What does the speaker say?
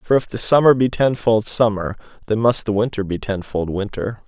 For if the summer be tenfold summer, then must the winter be tenfold winter.